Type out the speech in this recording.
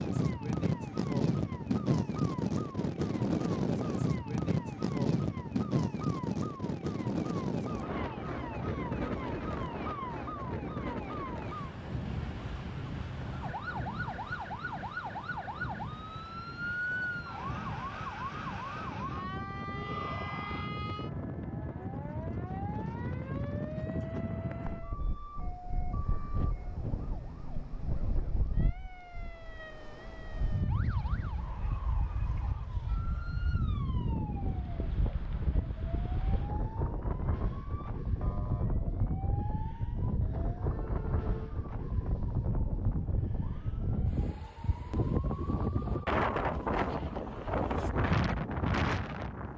(no speech)